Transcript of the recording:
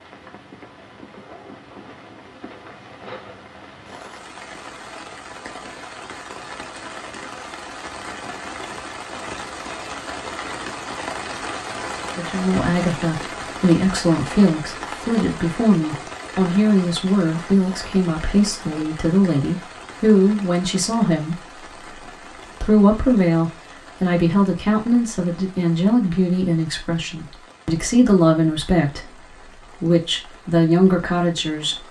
The General Agatha, and the excellent Felix flitted before me. On hearing this word, Felix came up hastily to the lady, who, when she saw him, threw up her veil, and I beheld a countenance of angelic beauty and expression, and exceed the love and respect which the younger cottagers